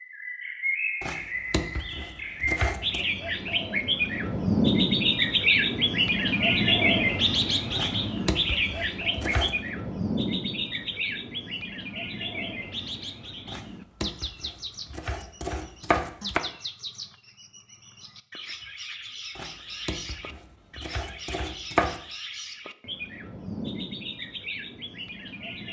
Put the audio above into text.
(no speech)